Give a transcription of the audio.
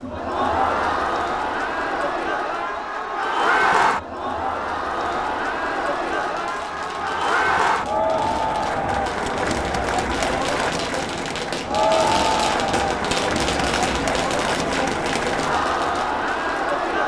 (no speech)